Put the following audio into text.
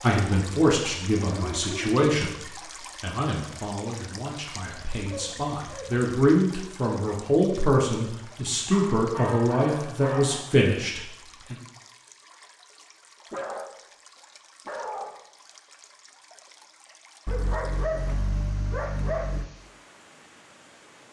I have been forced to give up my situation, and I am followed and watched by a paid spy. There breathed from her whole person the stupor of a life that was finished.